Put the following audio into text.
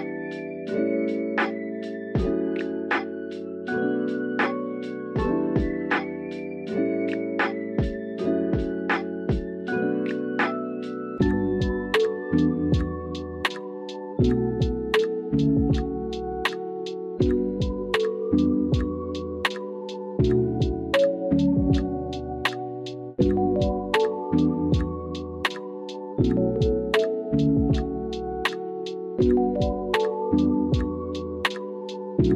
(no speech)